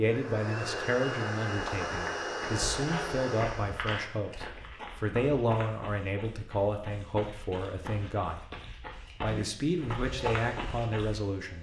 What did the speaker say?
Aided by the miscarriage and undertaking, is soon filled up by fresh hopes, for they alone are enabled to call a thing hoped for a thing got, by the speed with which they act upon their resolution.